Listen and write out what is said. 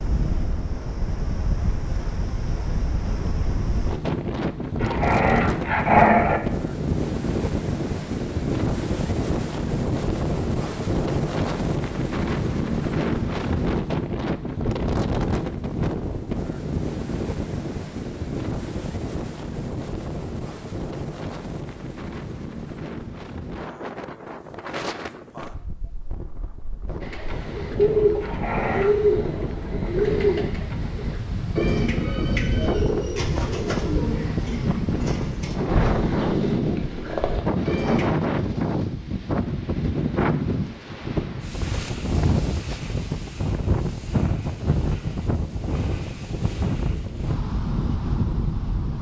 (no speech)